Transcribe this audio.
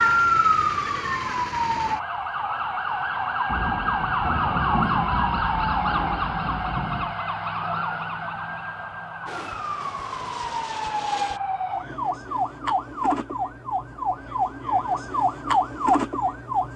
(no speech)